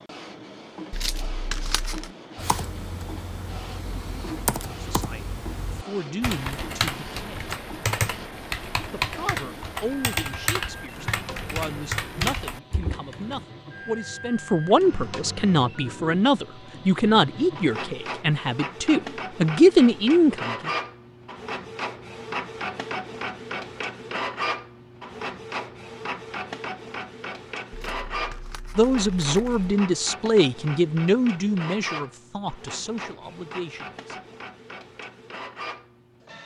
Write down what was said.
Society foredoomed to decay. The proverb, old in Shakespeare's time, runs, "Nothing can come of nothing." What is spent for one purpose cannot be for another. You cannot eat your cake and have it too. A given income... Those absorbed in display can give no due measure of thought to social obligations.